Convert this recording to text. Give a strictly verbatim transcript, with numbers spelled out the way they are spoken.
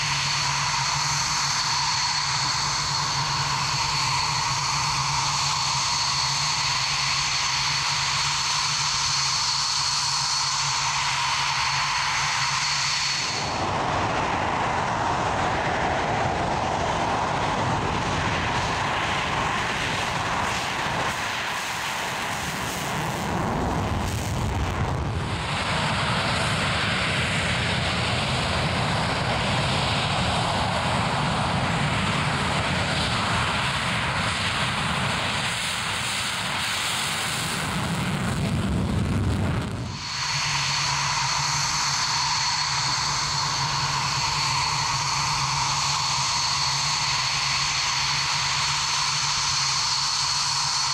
(no speech)